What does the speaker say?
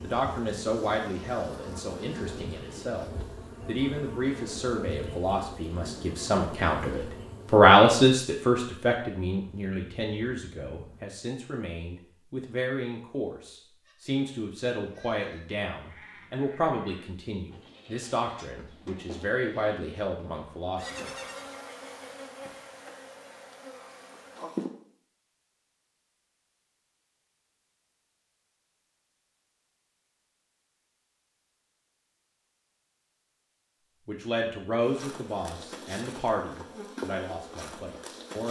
The doctrine is so widely held and so interesting in itself that even the briefest survey of philosophy must give some account of it. Paralysis that first affected me nearly 10 years ago has since remained with varying course, seems to have settled quietly down, and will probably continue. This doctrine, which is very widely held among philosophers, which led to rows with the boss and the party, that I lost my place.